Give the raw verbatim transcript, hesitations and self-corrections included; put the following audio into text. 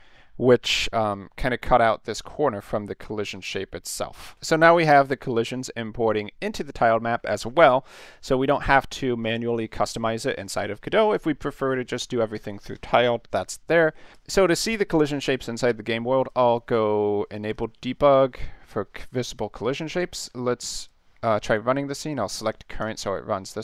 which um, kind of cut out this corner from the collision shape itself. So now we have the collisions importing into the tiled map as well, so we don't have to manually customize it inside of Godot. If we prefer to just do everything through tiled, that's there. So to see the collision shapes inside the game world, I'll go enable debug for visible collision shapes. Let's uh, try running the scene. I'll select current so it runs this